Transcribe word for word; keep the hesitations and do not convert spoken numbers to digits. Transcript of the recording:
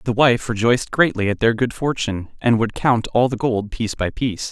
The wife rejoiced greatly at their good fortune, and would count all the gold piece by piece.